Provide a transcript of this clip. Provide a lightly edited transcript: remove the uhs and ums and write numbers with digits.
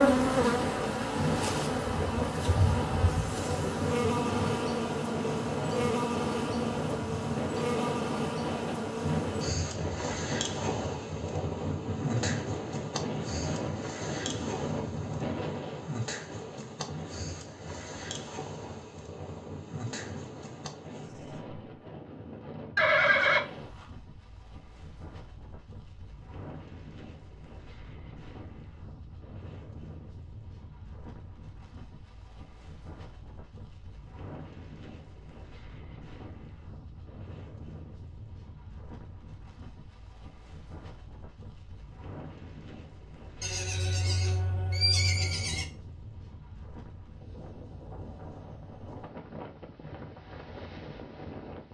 (no speech)